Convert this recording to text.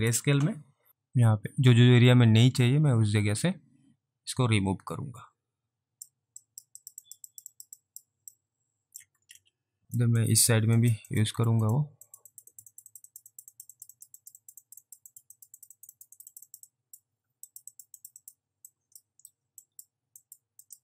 Grey scale में यहाँ पे जो जो एरिया में नहीं चाहिए मैं उस जगह से इसको रिमूव करूँगा। तो मैं इस साइड में भी यूज़ करूँगा वो।